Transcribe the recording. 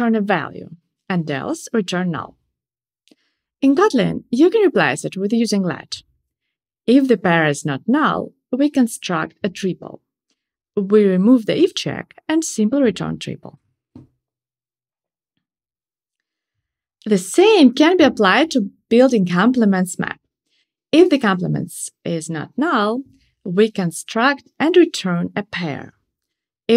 return a value, and else return null. In Kotlin, you can replace it with using let. If the pair is not null, we construct a triple. We remove the if check and simply return triple. The same can be applied to building complements map. If the complements is not null, we construct and return a pair.